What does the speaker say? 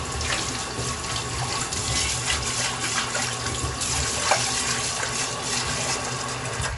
(no speech)